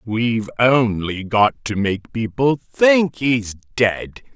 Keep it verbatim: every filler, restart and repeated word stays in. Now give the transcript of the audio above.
We've only got to make people think he's dead.